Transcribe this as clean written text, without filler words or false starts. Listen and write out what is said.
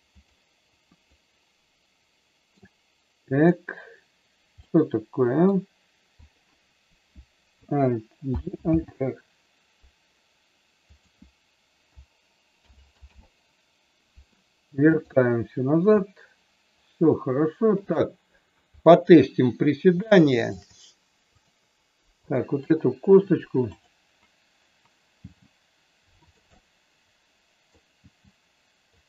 Так, что такое? Alt-R. Вертаемся назад. Все хорошо. Так, потестим приседания. Так, вот эту косточку.